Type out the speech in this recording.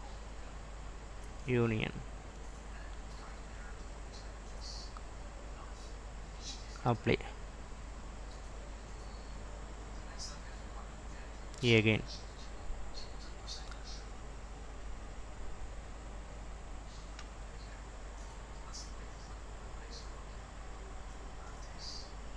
Union. Apply. again.